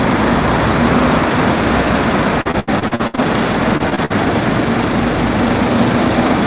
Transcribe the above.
(no speech)